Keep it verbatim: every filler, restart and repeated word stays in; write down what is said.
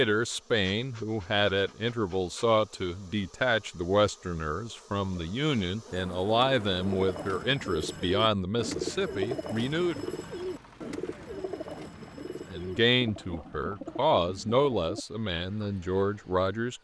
Later, Spain, who had at intervals sought to detach the Westerners from the Union and ally them with her interests beyond the Mississippi, renewed and gained to her cause no less a man than George Rogers